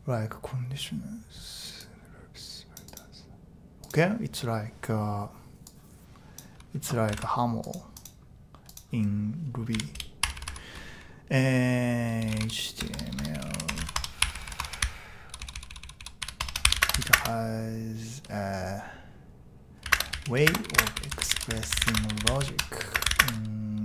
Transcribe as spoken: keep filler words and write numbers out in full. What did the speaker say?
like conditioners. Okay, it's like uh, it's like a hammer in Ruby. And H T M L. It has a way of expressing logic in